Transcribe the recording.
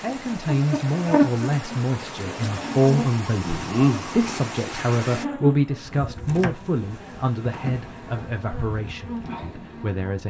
and contains more or less moisture in the form of vapour. This subject, however, will be discussed more fully under the head of evaporation, where there is